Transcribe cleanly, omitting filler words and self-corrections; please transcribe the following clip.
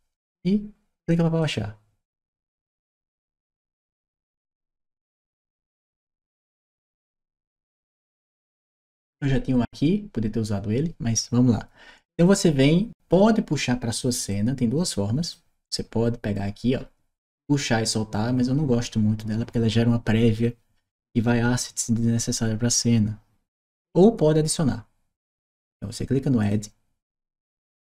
e clica para baixar. Eu já tinha um aqui, poderia ter usado ele, mas vamos lá. Então você pode puxar para a sua cena, tem duas formas. Você pode pegar aqui, ó, puxar e soltar, mas eu não gosto muito dela porque ela gera uma prévia e vai assets desnecessários para a cena. Ou pode adicionar. Então você clica no Add,